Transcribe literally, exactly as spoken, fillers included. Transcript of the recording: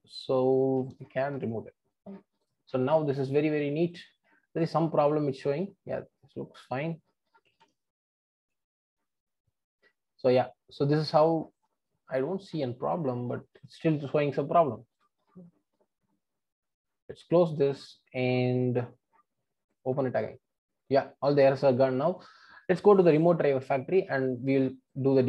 So we can remove it. So now this is very, very neat. There is some problem it's showing. Yeah, this looks fine. So yeah, so this is how I don't see a problem, but it's still showing some problem. Let's close this and open it again. Yeah, all the errors are gone now. Let's go to the remote driver factory and we'll do the